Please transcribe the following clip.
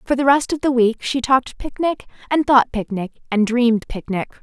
For the rest of the week, she talked picnic and thought picnic and dreamed picnic.